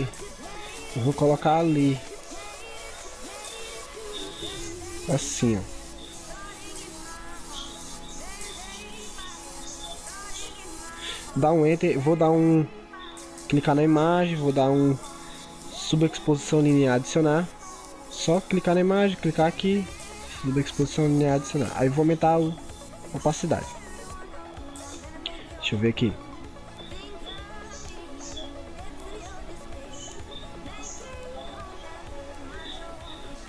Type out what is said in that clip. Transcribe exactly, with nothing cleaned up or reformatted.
Eu vou colocar ali. Assim, ó. Dá um enter, vou dar um... clicar na imagem, vou dar um... subexposição linear adicionar. Só clicar na imagem, clicar aqui. Subexposição linear adicionar. Aí vou aumentar a opacidade. Deixa eu ver aqui.